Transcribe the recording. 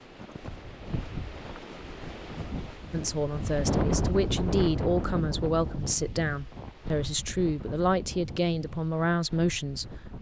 Hall on Thursdays, to which indeed all comers were welcome to sit down. It is true, but the light he had gained upon Morin's motions